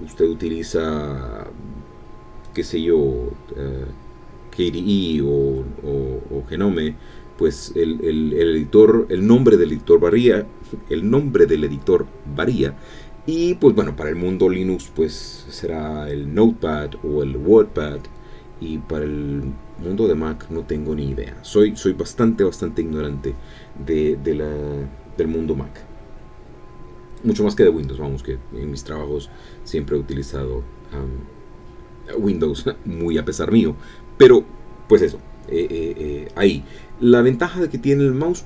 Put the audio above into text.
usted utiliza, qué sé yo, KDE o Genome, pues el editor, el nombre del editor varía, y pues bueno, para el mundo Linux pues será el Notepad o el WordPad, y para el mundo de Mac no tengo ni idea. Soy bastante ignorante del mundo Mac, mucho más que de Windows. Vamos, que en mis trabajos siempre he utilizado Windows, muy a pesar mío, pero pues eso, ahí. La ventaja que tiene el mouse